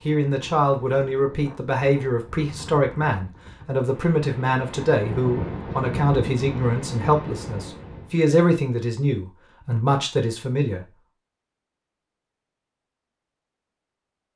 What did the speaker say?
Herein the child would only repeat the behavior of prehistoric man and of the primitive man of today who, on account of his ignorance and helplessness, fears everything that is new and much that is familiar.